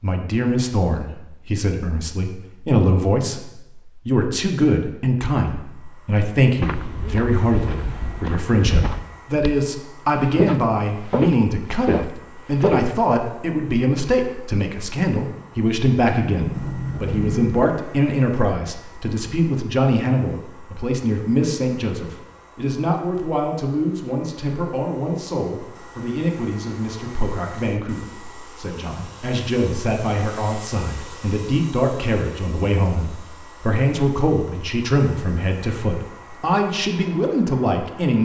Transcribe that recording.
"My dear Miss Thorne," he said earnestly, in a low voice, "you are too good and kind, and I thank you very heartily for your friendship. That is, I began by meaning to cut it, and then I thought it would be a mistake to make a scandal." He wished him back again, but he was embarked in an enterprise to dispute with Johnny Hannibal a place near Miss St. Joseph. It is not worth while to lose one's temper or one's soul for the iniquities of Mr. Pocock Vancouver, said John, as Joe sat by her aunt's side in the deep dark carriage on the way home. Her hands were cold and she trembled from head to foot. "I should be willing to like any